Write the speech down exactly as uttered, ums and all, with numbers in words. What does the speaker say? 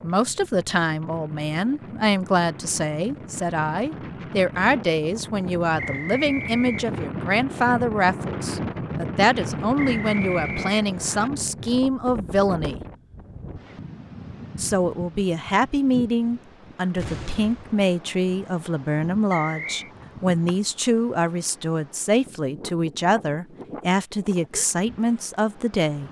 Most of the time, old man, I am glad to say, said I. There are days when you are the living image of your grandfather Raffles, but that is only when you are planning some scheme of villainy. So it will be a happy meeting under the pink May tree of Laburnum Lodge, when these two are restored safely to each other after the excitements of the day.